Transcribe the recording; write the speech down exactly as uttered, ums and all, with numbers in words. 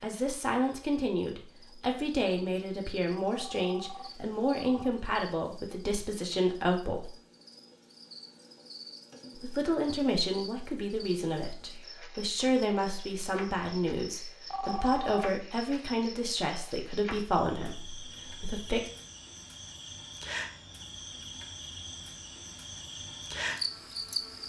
As this silence continued, every day made it appear more strange and more incompatible with the disposition of both. With little intermission, what could be the reason of it? Was sure there must be some bad news, and thought over every kind of distress that could have befallen him, with a fixed